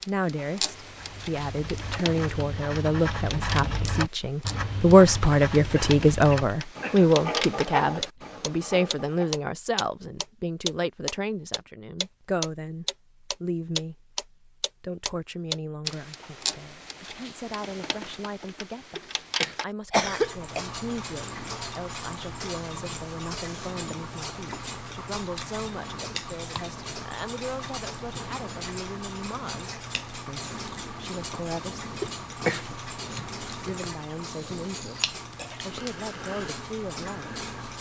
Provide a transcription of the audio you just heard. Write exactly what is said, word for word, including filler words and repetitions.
Now, dearest," he added, turning toward her with a look that was half beseeching, "the worst part of your fatigue is over. We will keep the cab. It will be safer than losing ourselves and being too late for the train this afternoon." "Go, then. Leave me. Don't torture me any longer. I can't bear it." "I can't set out on a fresh life and forget that. I must go back to it and change you, else I shall feel as if there were nothing firm beneath my feet." She grumbled so much about the stairs at Heston, and the girls had such an attic over your room in Mars. They said she must forever stay, driven by uncertain impulses, for she had let go the clue of love.